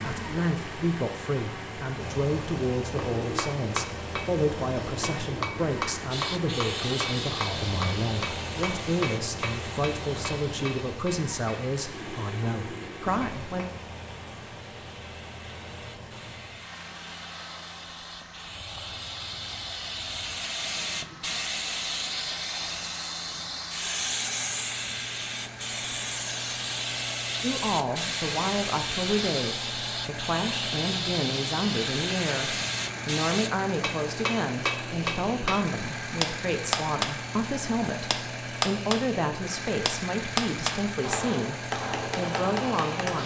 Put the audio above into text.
At length we got free, and drove towards the Hall of Science, followed by a procession of brakes and other vehicles over half a mile long. What all this in the frightful solitude of a prison cell is, I know. Cry when... Through all the wild October day, the clash and din resounded in the air. The Norman army closed again, and fell upon them with great slaughter. Off his helmet, in order that his face might be distinctly seen, they drove along the line.